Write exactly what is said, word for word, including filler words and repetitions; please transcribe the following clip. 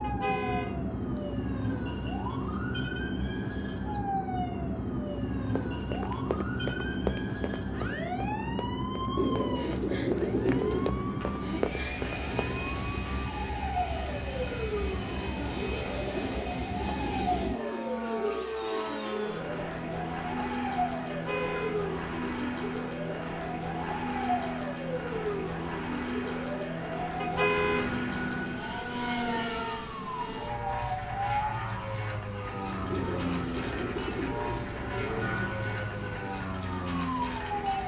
(no speech)